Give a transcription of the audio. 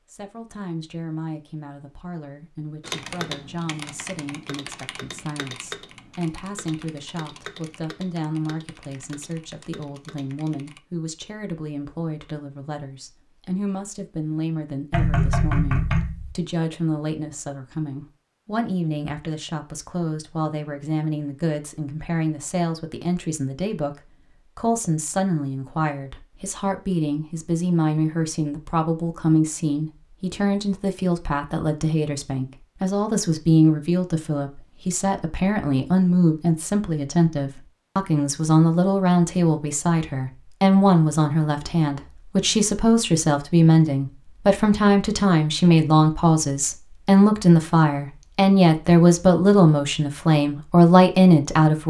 Several times Jeremiah came out of the parlor in which his brother John was sitting in expectant silence, and passing through the shop, looked up and down the marketplace in search of the old lame woman, who was charitably employed to deliver letters, and who must have been lamer than ever this morning, to judge from the lateness of her coming. One evening, after the shop was closed, while they were examining the goods and comparing the sales with the entries in the daybook, Coulson suddenly inquired. His heart beating, his busy mind rehearsing the probable coming scene, he turned into the field path that led to Haytersbank. As all this was being revealed to Philip, he sat apparently unmoved and simply attentive. Hawkins was on the little round table beside her, and one was on her left hand, which she supposed herself to be mending. But from time to time she made long pauses, and looked in the fire, and yet there was but little motion of flame, or light in it out of